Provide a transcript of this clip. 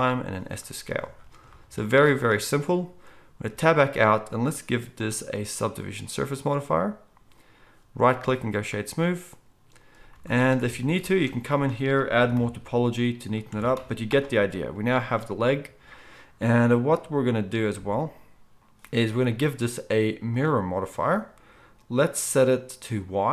time and an S to scale. So very, very simple. I'm going to tab back out and let's give this a subdivision surface modifier. Right click and go shade smooth. And if you need to, you can come in here, add more topology to neaten it up, but you get the idea. We now have the leg. And what we're going to do as well is we're going to give this a mirror modifier. Let's set it to Y.